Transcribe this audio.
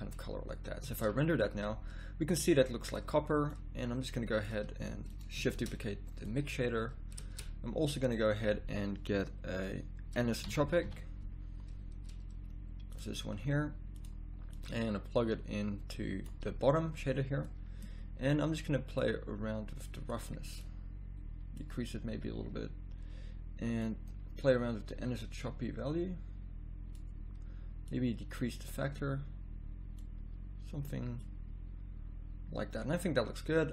kind of color like that. So if I render that now, we can see that it looks like copper, and I'm just going to go ahead and shift duplicate the mix shader. I'm also going to go ahead and get a anisotropic, that's this one here, and I plug it into the bottom shader here, and I'm just going to play around with the roughness, decrease it maybe a little bit, and play around with the anisotropy value, maybe decrease the factor, something like that, and I think that looks good.